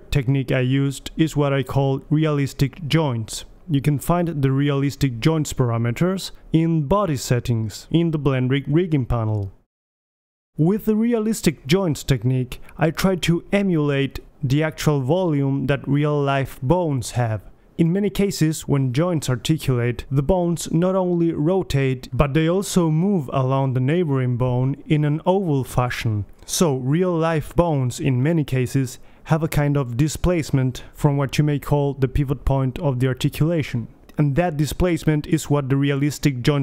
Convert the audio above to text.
technique I used is what I call realistic joints. You can find the realistic joints parameters in body settings in the BlendRig rigging panel. With the realistic joints technique, I tried to emulate the actual volume that real-life bones have. In many cases, when joints articulate, the bones not only rotate, but they also move along the neighboring bone in an oval fashion. So, real-life bones, in many cases, have a kind of displacement from what you may call the pivot point of the articulation. And that displacement is what the realistic joint